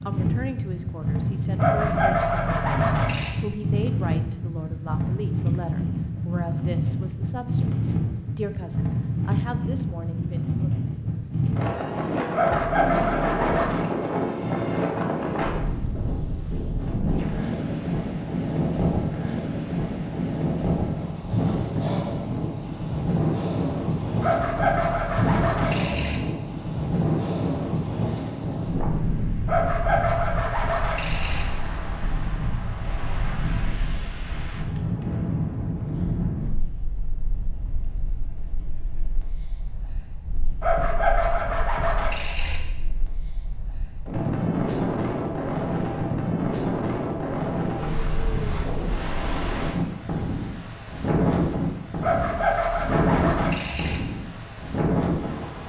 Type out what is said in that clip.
On returning to his quarters, he sent for a French secretary, whom he bade write to the Lord of La Palisse a letter, whereof this was the substance: Dear cousin, I have this morning been to look.